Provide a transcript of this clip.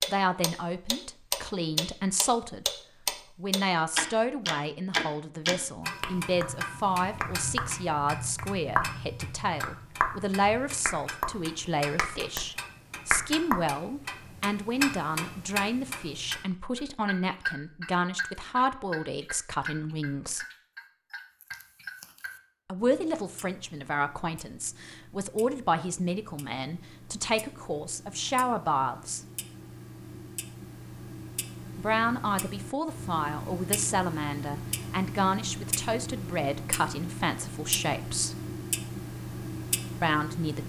They are then opened, cleaned and salted, when they are stowed away in the hold of the vessel, in beds of 5 or 6 yards square, head to tail, with a layer of salt to each layer of fish. Skim well, and when done, drain the fish and put it on a napkin garnished with hard-boiled eggs cut in rings. A worthy little Frenchman of our acquaintance was ordered by his medical man to take a course of shower baths. Brown either before the fire or with a salamander, and garnish with toasted bread cut in fanciful shapes. Browned near the